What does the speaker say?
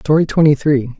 Story 23.